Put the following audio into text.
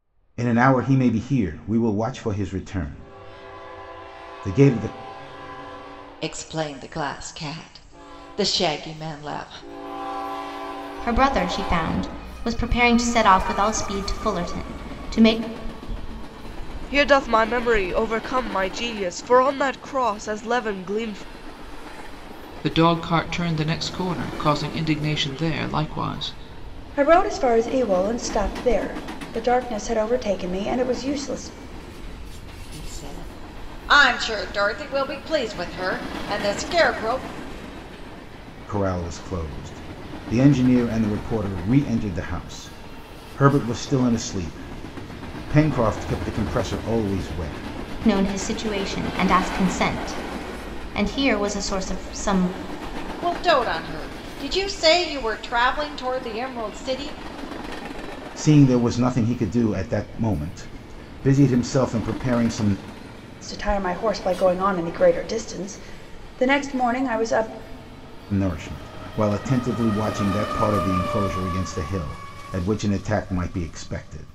In an hour he may be here. We will watch for his return. The gate of the... explained the glass cat. The Shaggy Man laughed. Her brother, she found, was preparing to set off with all speed to Fullerton, to make... Here doth my memory overcome my genius, for on that cross as leaven gleamed... The dog-cart turned the next corner, causing indignation there likewise. I rode as far as Ewell and stopped there. The darkness had overtaken me, and it was useless. He said, I'm sure Dorothy will be pleased with her, and the Scarecrow... Corral was closed. The engineer and the reporter re-entered the house. Herbert was still in a sleep. Pencroft kept the compressor always wet. Known his situation and asked consent. And here was a source of some... Well, dote on her. Did you say you were traveling toward the Emerald City? Seeing there was nothing he could do at that moment, busied himself in preparing some... to tire my horse by going on any greater distance. The next morning I was up... nourishment, while attentively watching that part of the enclosure against the hill, at which an attack might be expected.